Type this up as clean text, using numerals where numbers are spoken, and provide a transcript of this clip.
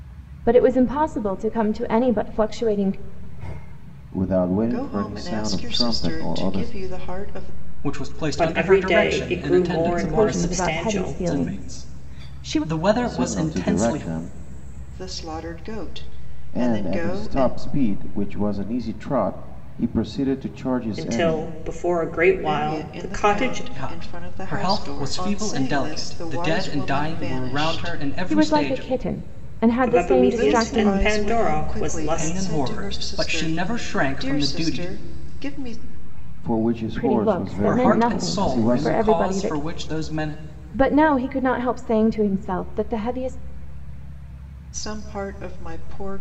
But it was impossible to come to any but fluctuating... Without waiting for any sound of trumpet or other... give you the heart of... Which was placed on every direction it grew more and more substantial. The weather was intensely... The slaughtered goat. And at his top speed, which was an easy trot, he proceeded to charge his until, before a great while, the cottage in front of the her health was feeble and delicate. The dead and dying were around her in every stage. He was like a kitten, and had the same distracting... And Pandora was lust and horror, but she never shrank from the duty for which his horse was very... Her heart and soul was the cause for which those men... But now he could not help saying to himself that the heaviest... Some part of my poor